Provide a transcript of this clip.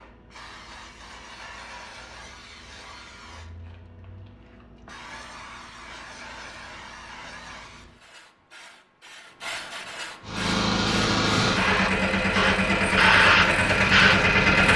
(no speech)